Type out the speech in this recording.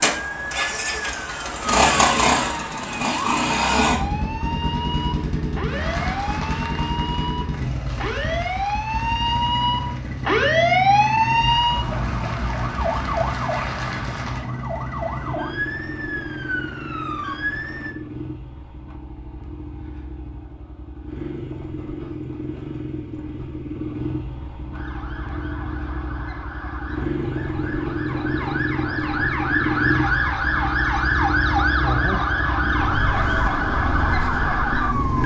(no speech)